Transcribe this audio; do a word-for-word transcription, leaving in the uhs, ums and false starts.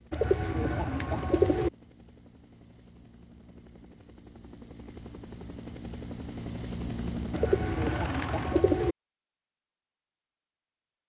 (no speech)